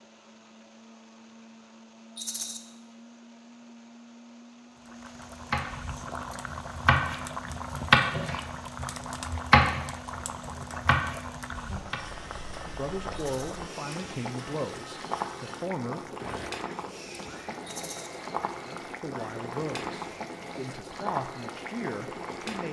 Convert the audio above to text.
Brothers quarreled and finally came to blows. The former, the wild rose. In to cloth next year, he made